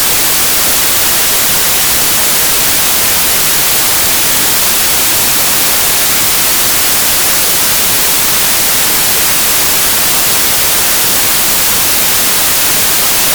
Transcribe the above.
(no speech)